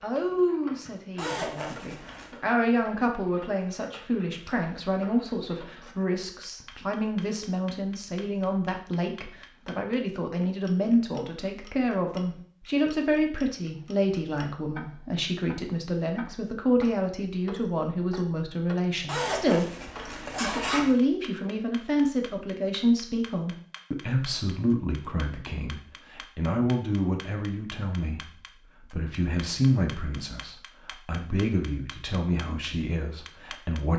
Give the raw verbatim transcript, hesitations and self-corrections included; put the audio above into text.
"Oh," said he, a bit loudly, "our young couple were playing such foolish pranks, running all sorts of risks, climbing this mountain, sailing on that lake, that I really thought they needed a Mentor to take care of them." She looked a very pretty, ladylike woman, as she greeted Mister Lennox with the cordiality due to one who was almost a relation. "Still, if it will relieve you from even a fancied obligation, speak on." "Absolutely," cried the King, "and I will do whatever you tell me. But if you have seen my Princess, I beg of you to tell me how she is, and what